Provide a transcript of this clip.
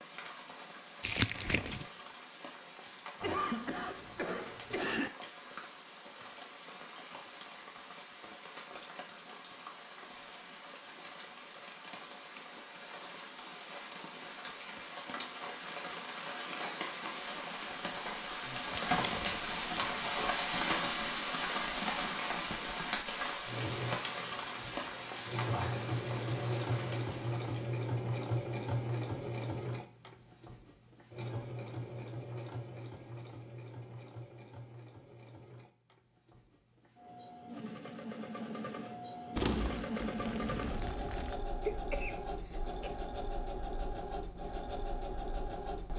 (no speech)